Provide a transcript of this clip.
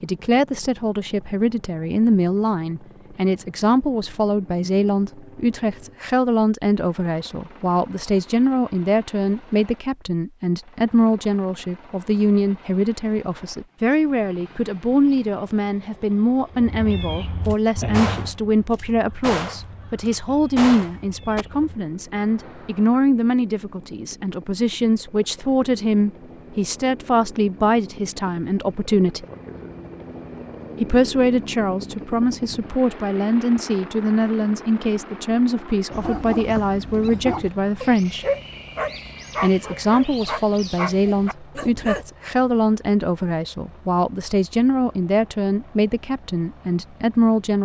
It declared the stadholdership hereditary in the male line, and its example was followed by Zeeland, Utrecht, Gelderland and Overijssel, while the States-General in their turn made the captain and admiral-generalship of the Union hereditary offices. Very rarely could a born leader of men have been more unamiable or less anxious to win popular applause, but his whole demeanour inspired confidence and, ignoring the many difficulties and oppositions which thwarted him, he steadfastly bided his time and opportunity. He persuaded Charles to promise his support by land and sea to the Netherlands in case the terms of peace offered by the Allies were rejected by the French. And its example was followed by Zeeland, Utrecht, Gelderland and Overijssel, while the States-General in their turn made the captain and admiral-general